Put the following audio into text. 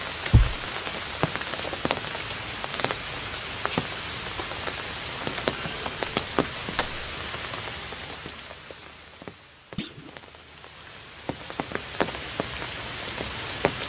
(no speech)